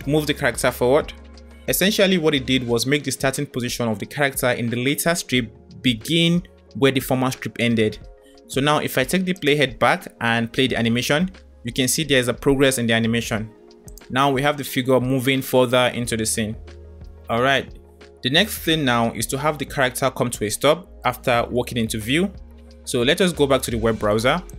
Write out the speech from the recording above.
move the character forward. Essentially what it did was make the starting position of the character in the later strip begin where the former strip ended. So now if I take the playhead back and play the animation, you can see there's a progress in the animation. Now we have the figure moving further into the scene. Alright, the next thing now is to have the character come to a stop after walking into view. So let us go back to the web browser